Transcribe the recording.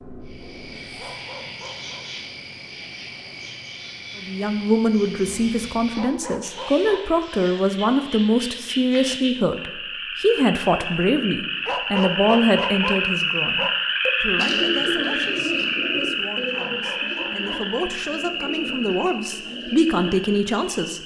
The young woman would receive his confidences. Colonel Proctor was one of the most seriously hurt. He had fought bravely, and the ball had entered his groin. Right against the Russians, Chris warned Holmes. And if a boat shows up coming from the wharves, we can't take any chances.